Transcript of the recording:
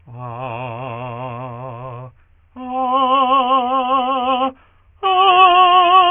(no speech)